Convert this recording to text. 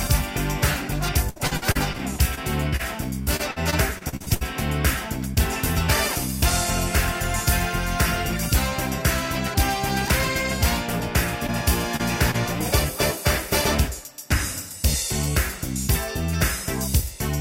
(no speech)